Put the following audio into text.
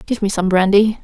Give me some brandy.